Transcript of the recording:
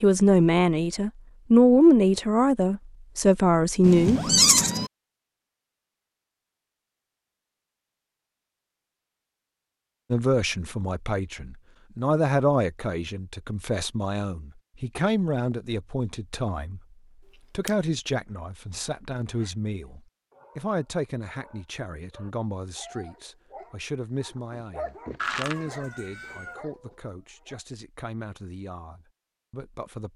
He was no man-eater, nor woman-eater either, so far as he knew. Aversion for my patron, neither had I occasion to confess my own. He came round at the appointed time, took out his jackknife and sat down to his meal. If I had taken a hackney chariot and gone by the streets, I should have missed my aim. Going as I did, I caught the coach just as it came out of the yard, but for the